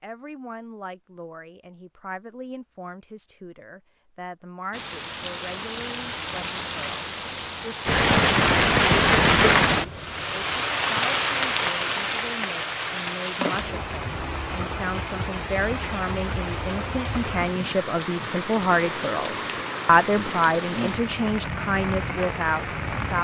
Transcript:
Everyone liked Laurie, and he privately informed his tutor that the marches were regularly sweating girls. This was they took into their midst and made much of him, and found something very charming in the innocent companionship of these simple-hearted girls. Had their pride and interchanged kindness without stopping